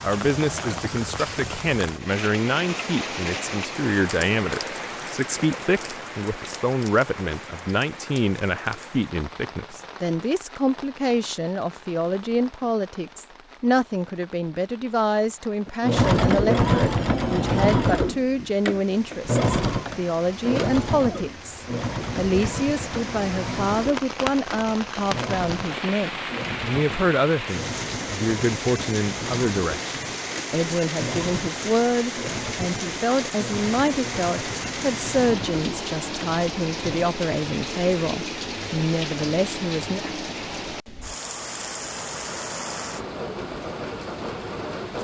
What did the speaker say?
Our business is to construct a cannon measuring 9 feet in its interior diameter, 6 feet thick, and with a stone revetment of 19.5 feet in thickness. Then this complication of theology and politics, nothing could have been better devised to impassion an electorate which had but 2 genuine interests, theology and politics. Alicia stood by her father with one arm half round his neck. And we have heard other things of your good fortune in other directions. Edwin had given his word, and he felt as he might have felt had surgeons just tied him to the operating table. Nevertheless, he was not.